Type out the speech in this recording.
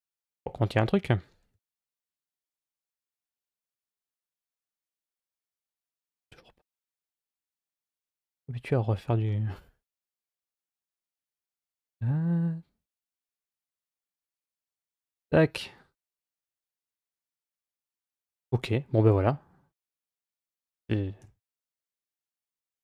Pour qu'on tient un truc. Toujours pas. Habitué à refaire du... Tac. Ok, bon ben voilà.